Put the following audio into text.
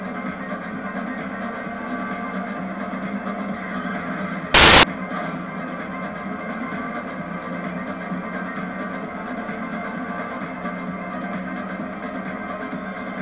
(no speech)